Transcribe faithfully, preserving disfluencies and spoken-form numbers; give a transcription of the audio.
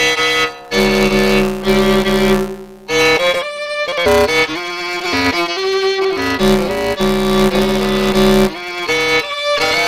(no speech)